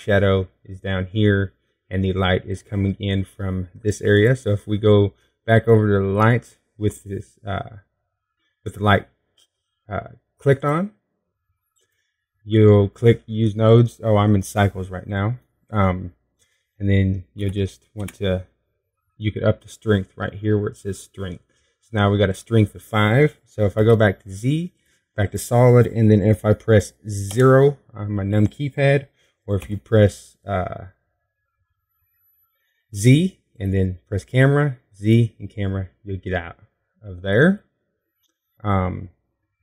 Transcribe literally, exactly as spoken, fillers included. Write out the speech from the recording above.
shadow is down here, and the light is coming in from this area. So if we go back over to the lights with this, uh, with the light uh, clicked on, you'll click use nodes. Oh, I'm in cycles right now. Um, and then you'll just want to, you could up the strength right here where it says strength. So now we got a strength of five. So if I go back to Z, back to solid, and then if I press zero on my num keypad, or if you press uh, Z and then press camera, Z and camera, you'll get out of there. Um,